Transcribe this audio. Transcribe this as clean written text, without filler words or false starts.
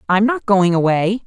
I'm not going away.